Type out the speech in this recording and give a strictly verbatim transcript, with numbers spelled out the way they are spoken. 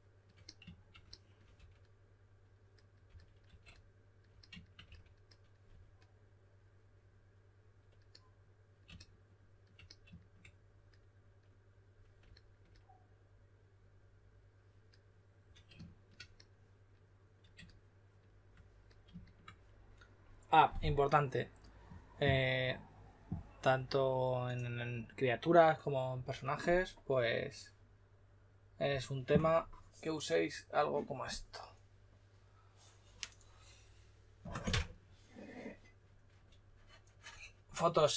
Ah, importante. Eh, tanto en, en criaturas como en personajes, pues es un tema que uséis algo como esto. Fotos